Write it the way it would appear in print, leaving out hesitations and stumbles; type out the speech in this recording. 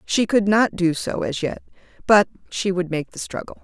She could not do so as yet, but she would make the struggle.